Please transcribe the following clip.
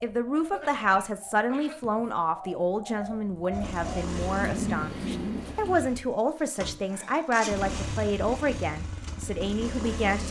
If the roof of the house had suddenly flown off, the old gentleman wouldn't have been more astonished. "I wasn't too old for such things. I'd rather like to play it over again," said Amy, who began to